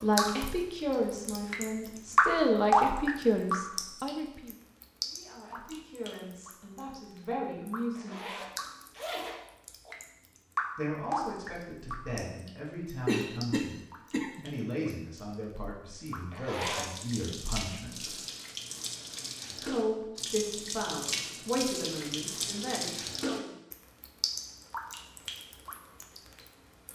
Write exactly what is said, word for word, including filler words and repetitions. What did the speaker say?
Like Epicurus, my friend. Still like Epicurus. I repeat, we are Epicureans, and that is very amusing. They are also expected to beg every town that comes in. Any laziness on their part receiving very severe punishment. Cole this bow. Wait a moment, and then...